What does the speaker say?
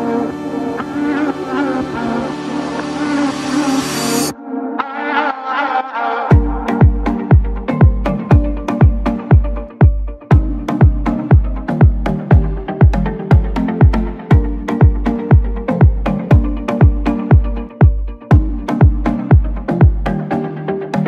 (no speech)